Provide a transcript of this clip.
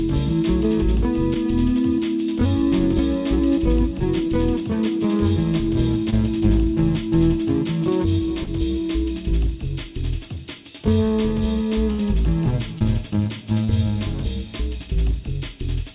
(no speech)